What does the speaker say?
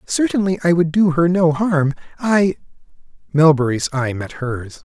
Certainly I would do her no harm. Melbury's eye met hers.